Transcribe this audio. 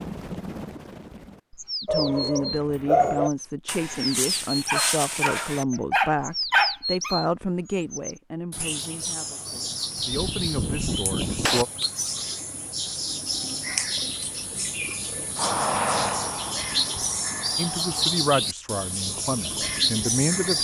Tony's inability to balance the chafing dish on Cristoforo Colombo's back, they filed from the gateway, an imposing cavalcade. The opening of this gorge came to the city registrar named Clement and demanded a